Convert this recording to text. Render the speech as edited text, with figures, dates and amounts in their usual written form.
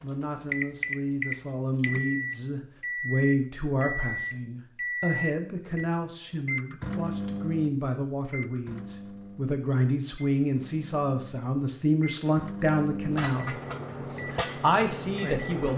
Monotonously the solemn reeds waved to our passing. Ahead the canal shimmered, blotched green by the water weeds. With a grindy swing and seesaw of sound, the steamer slunk down the canal. I see that he will